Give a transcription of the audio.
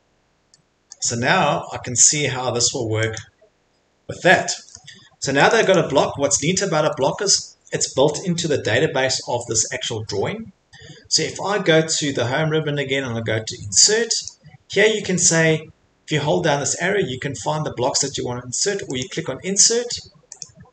So now I can see how this will work with that. So now they've got a block. What's neat about a block is it's built into the database of this actual drawing. So if I go to the home ribbon again and I go to insert, here you can say, if you hold down this arrow, you can find the blocks that you want to insert, or you click on insert